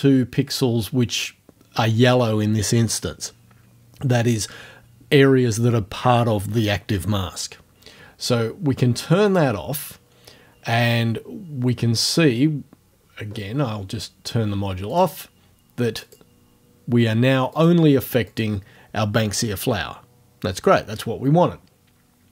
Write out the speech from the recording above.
2 pixels which are yellow in this instance. That is, areas that are part of the active mask. So we can turn that off, and we can see, again, I'll just turn the module off, that we are now only affecting our Banksia flower. That's great, that's what we wanted.